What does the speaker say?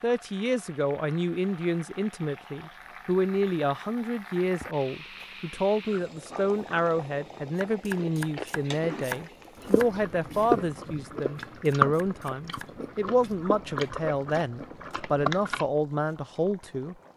30 years ago, I knew Indians intimately, who were nearly 100 years old, who told me that the stone arrowhead had never been in use in their day, nor had their fathers used them in their own time. It wasn't much of a tale then, but enough for Old Man to hold to.